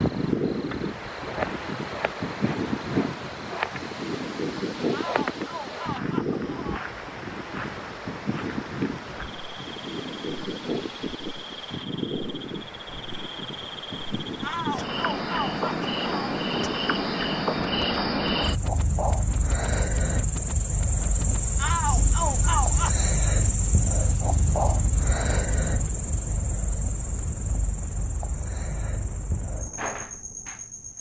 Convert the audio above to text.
(no speech)